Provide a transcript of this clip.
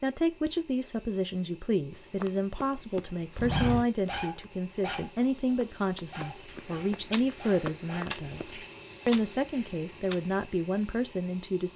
Now take which of these suppositions you please, it is impossible to make personal identity to consist in anything but consciousness, or reach any further than that does. For in the second case there would not be one person in two distinct